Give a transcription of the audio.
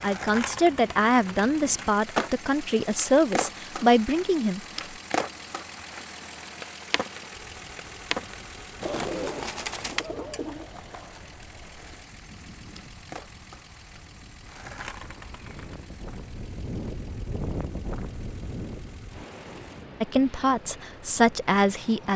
I consider that I have done this part of the country a service by bringing him. Second thoughts, such as he